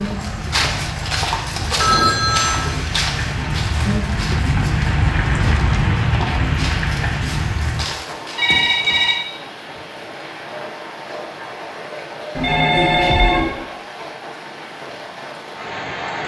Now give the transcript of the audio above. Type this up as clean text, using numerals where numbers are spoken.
(no speech)